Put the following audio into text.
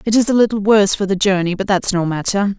It is a little worse for the journey, but that's no matter.